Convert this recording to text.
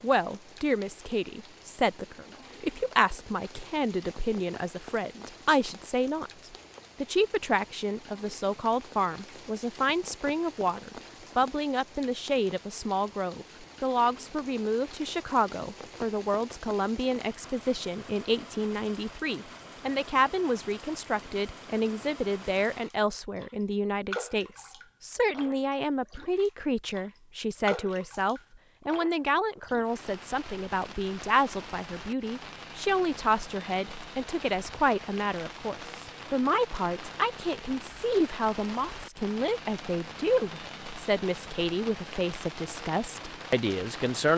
"Well, dear Miss Katy," said the Colonel, "if you ask my candid opinion as a friend, I should say not." The chief attraction of the so called farm was a fine spring of water, bubbling up in the shade of a small grove. The logs were removed to Chicago for the World's Columbian Exposition in 1893, and the cabin was reconstructed and exhibited there and elsewhere in the United States. "Certainly I am a pretty creature," she said to herself, and when the gallant Colonel said something about being dazzled by her beauty, she only tossed her head and took it as quite a matter of course. "For my part, I can't conceive how the moths can live as they do," said Miss Katy with a face of disgust. "Ideas concerning